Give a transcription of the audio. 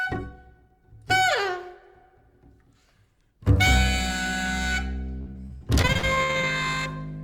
(no speech)